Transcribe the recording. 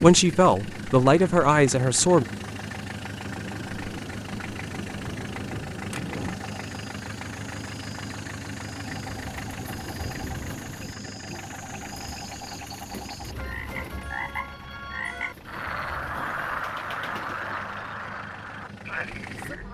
When she fell, the light of her eyes and her sword